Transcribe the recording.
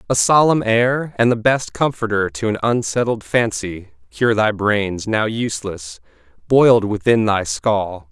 A solemn air, and the best comforter to an unsettled fancy, cure thy brains now useless, boiled within thy skull.